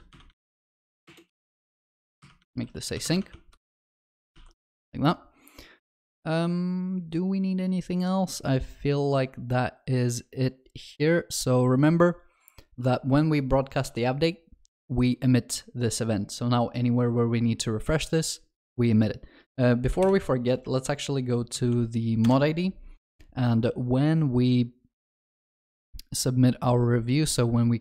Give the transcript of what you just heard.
Make this async. Like that. Do we need anything else? I feel like that is it here. So remember that when we broadcast the update, we emit this event. So now anywhere where we need to refresh this, we emit it. Before we forget, let's actually go to the mod ID, and when we submit our review, so when we